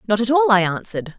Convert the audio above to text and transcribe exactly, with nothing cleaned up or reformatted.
"Not at all," I answered.